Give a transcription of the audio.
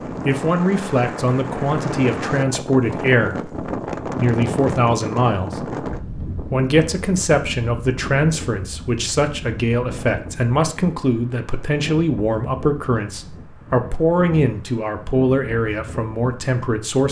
If one reflects on the quantity of transported air, nearly 4,000 miles, one gets a conception of the transference which such a gale effects and must conclude that potentially warm upper currents are pouring into our polar area from more temperate sources.